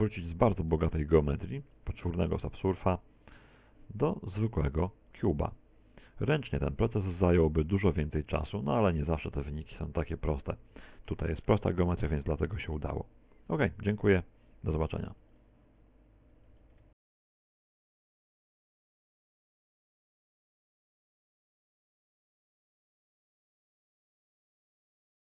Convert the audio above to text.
wrócić z bardzo bogatej geometrii, poczwórnego subsurfa, do zwykłego cube'a. Ręcznie ten proces zająłby dużo więcej czasu, no ale nie zawsze te wyniki są takie proste. Tutaj jest prosta geometria, więc dlatego się udało. Ok, dziękuję, do zobaczenia.